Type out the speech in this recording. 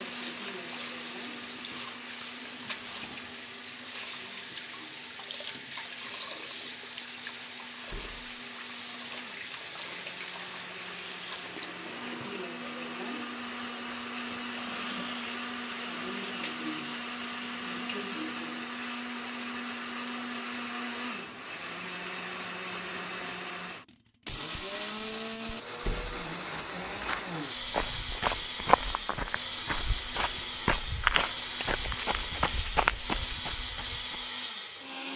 (no speech)